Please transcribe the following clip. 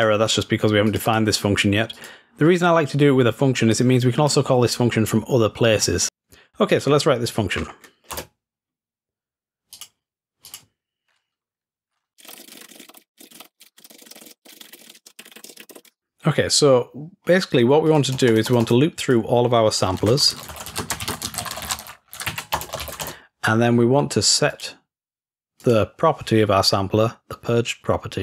error. That's just because we haven't defined this function yet. The reason I like to do it with a function is it means we can also call this function from other places. Okay, so let's write this function. Okay, so basically what we want to do is we want to loop through all of our samplers. And then we want to set the property of our sampler, the purged property,